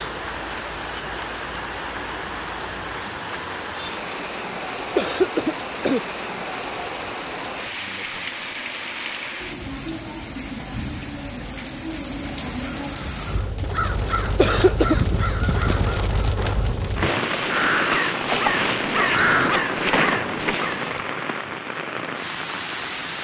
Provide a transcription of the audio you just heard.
(no speech)